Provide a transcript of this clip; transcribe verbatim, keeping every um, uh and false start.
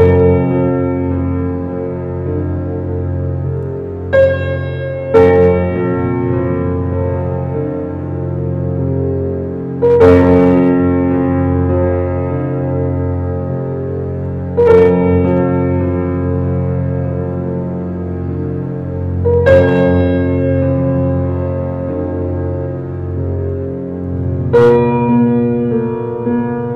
(no speech)